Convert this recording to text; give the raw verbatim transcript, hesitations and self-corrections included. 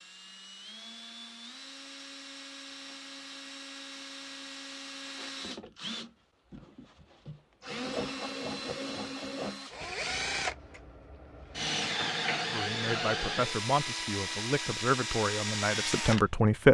Made by Professor Montesquieu at the Lick Observatory on the night of September twenty-fifth.